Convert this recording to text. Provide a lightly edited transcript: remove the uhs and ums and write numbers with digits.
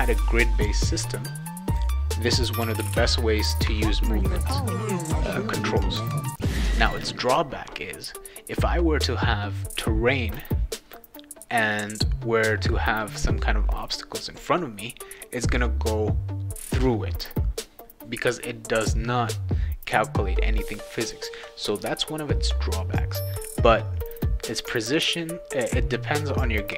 at a grid-based system, this is one of the best ways to use movement controls. Now its drawback is, if I were to have terrain and were to have some kind of obstacles in front of me, it's gonna go through it because it does not calculate anything physics. So that's one of its drawbacks. But its precision, it depends on your game.